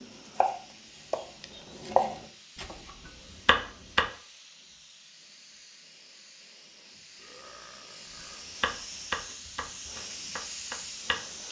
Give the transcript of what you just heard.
(no speech)